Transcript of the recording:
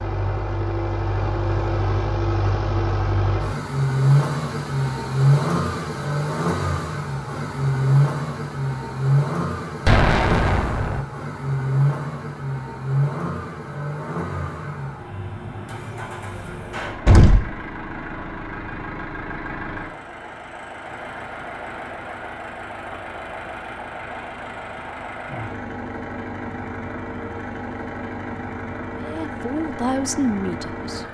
4,000 meters.